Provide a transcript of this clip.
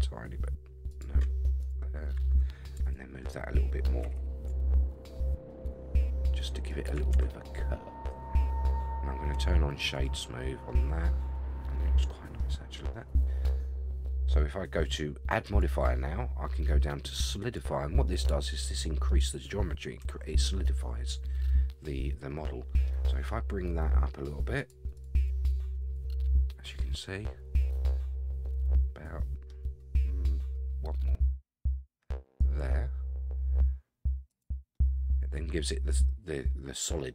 tiny bit. No, there. And then move that a little bit more. Just to give it a little bit of a curve. And I'm going to turn on Shade Smooth on that. And it looks quite nice actually, that. So if I go to Add Modifier now, I can go down to Solidify. And what this does is this increases the geometry. It solidifies the model. So if I bring that up a little bit, as you can see, about one more there, it then gives it the solid